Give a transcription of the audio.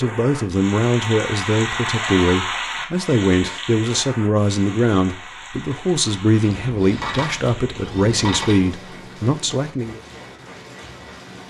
of both of them round her as though protectingly. As they went, there was a sudden rise in the ground, but the horses, breathing heavily, dashed up it at racing speed, not slackening.